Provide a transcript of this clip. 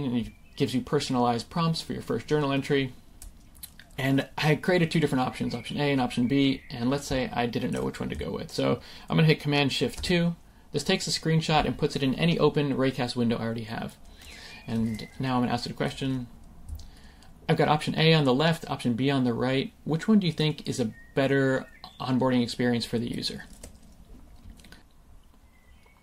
It gives you personalized prompts for your first journal entry. And I created 2 different options, option A and option B, and let's say I didn't know which one to go with. So I'm going to hit Command-Shift-2. This takes a screenshot and puts it in any open Raycast window I already have. And now I'm going to ask it a question. I've got option A on the left, option B on the right. Which one do you think is a better onboarding experience for the user?